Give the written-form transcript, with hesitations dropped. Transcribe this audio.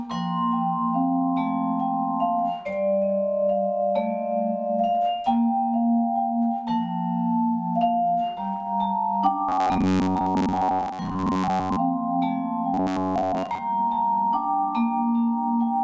(no speech)